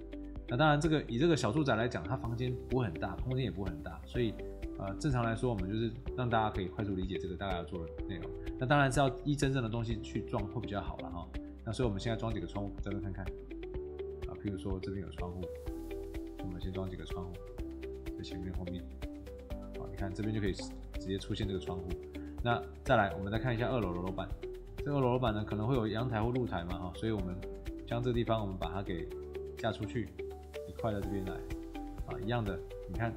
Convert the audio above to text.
那当然以这个小住宅来讲，它房间不会很大，空间也不会很大，所以正常来说，我们就是让大家可以快速理解这个大概要做的内容。那当然是要依真正的东西去装会比较好了哈。那所以我们现在装几个窗户，在这看看啊，譬如说这边有窗户，我们先装几个窗户，在前面后面，好，你看这边就可以直接出现这个窗户。那再来，我们再看一下2楼楼板，这个2楼楼板呢可能会有阳台或露台嘛哈，所以我们将这个地方我们把它给架出去一块到这边来啊，一样的，你看